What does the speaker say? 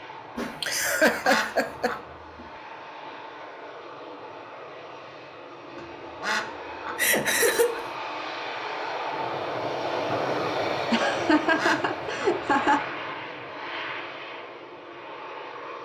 (no speech)